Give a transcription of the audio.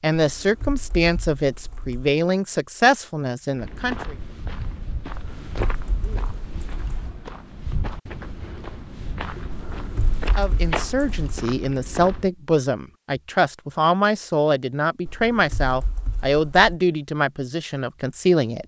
and the circumstance of its prevailing successfulness in the country. Of insurgency in the Celtic bosom, I trust with all my soul I did not betray myself. I owed that duty to my position of concealing it.